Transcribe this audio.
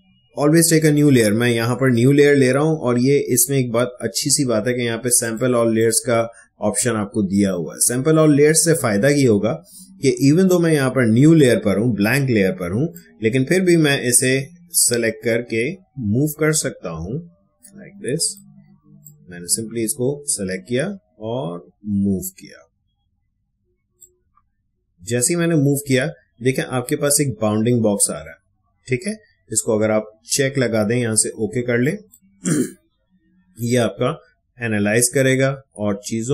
Always take a new layer. मैं यहाँ पर न्यू लेयर ले रहा हूँ और ये इसमें एक बात अच्छी सी बात है कि यहाँ पे सैंपल ऑल लेयर्स का ऑप्शन आपको दिया हुआ है। सैंपल ऑल लेयर्स से फायदा ये होगा कि इवन दो मैं यहाँ पर न्यू लेयर पर हूँ, ब्लैंक लेयर पर हूँ, लेकिन फिर भी मैं इसे सेलेक्ट करके मूव कर सकता हूँ लाइक दिस। मैंने सिंपली इसको सेलेक्ट किया और मूव किया। जैसे ही मैंने मूव किया देखें आपके पास एक बाउंडिंग बॉक्स आ रहा है, ठीक है। इसको अगर आप चेक लगा दें, यहां से ओके कर लें, ये आपका एनालाइज करेगा और चीजों